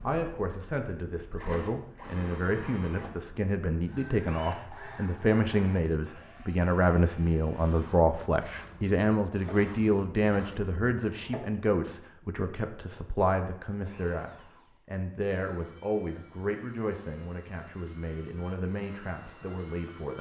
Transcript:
I, of course, assented to this proposal, and in a very few minutes the skin had been neatly taken off, and the famishing natives began a ravenous meal on the raw flesh. These animals did a great deal of damage to the herds of sheep and goats, which were kept to supply the commissariat, and there was always great rejoicing when a capture was made in one of the many traps that were laid for them.